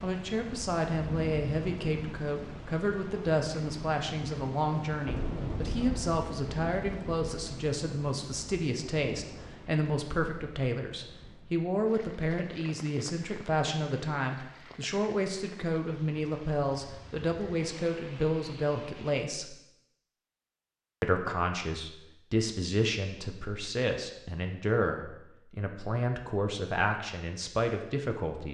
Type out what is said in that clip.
On a chair beside him lay a heavy caped coat, covered with the dust and the splashings of a long journey, but he himself was attired in clothes that suggested the most fastidious taste, and the most perfect of tailors. He wore with apparent ease the eccentric fashion of the time, the short-waisted coat of many lapels, the double waistcoat and billows of delicate lace. Bitter conscious disposition to persist and endure in a planned course of action in spite of difficulties.